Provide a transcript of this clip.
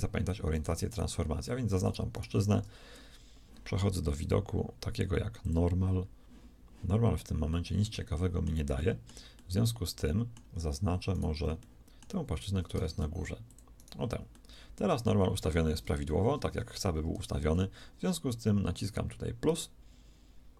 zapamiętać orientację transformacji, a więc zaznaczam płaszczyznę, przechodzę do widoku takiego jak normal. Normal w tym momencie nic ciekawego mi nie daje, w związku z tym zaznaczę może tę płaszczyznę, która jest na górze, o tę. Teraz normal ustawiony jest prawidłowo, tak jak chcę, by był ustawiony, w związku z tym naciskam tutaj plus